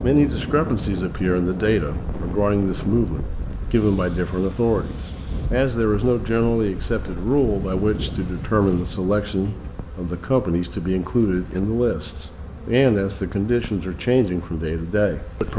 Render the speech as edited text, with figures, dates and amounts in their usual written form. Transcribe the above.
Many discrepancies appear in the data regarding this movement given by different authorities. As there is no generally accepted rule by which to determine the selection of the companies to be included in the lists, and as the conditions are changing from day to day.